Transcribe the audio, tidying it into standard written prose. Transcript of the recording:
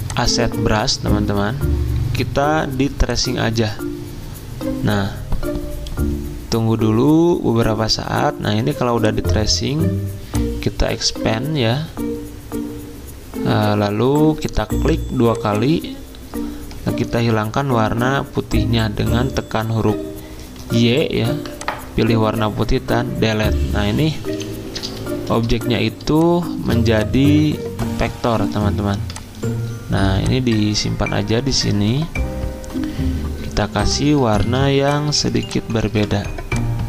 aset brush teman-teman, kita di tracing aja. Nah, tunggu dulu beberapa saat. Nah, ini kalau udah di tracing, kita expand ya. Lalu kita klik 2 kali. Nah, kita hilangkan warna putihnya dengan tekan huruf Y ya. Pilih warna putih dan delete. Nah, ini objeknya itu menjadi vektor teman-teman. Nah, ini disimpan aja di sini. Kita kasih warna yang sedikit berbeda.